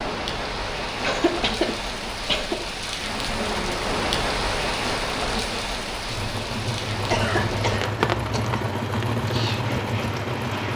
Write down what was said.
(no speech)